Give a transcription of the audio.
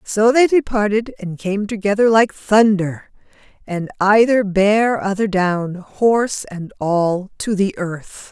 So they departed, and came together like thunder, and either bare other down, horse and all, to the earth.